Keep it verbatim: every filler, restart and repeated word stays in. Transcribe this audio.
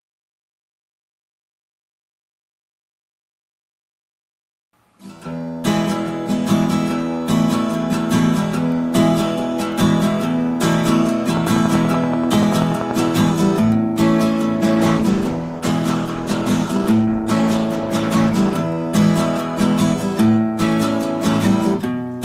(no speech)